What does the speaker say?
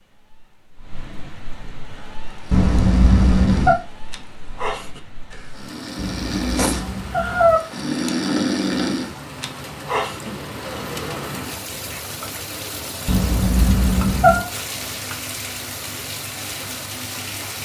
(no speech)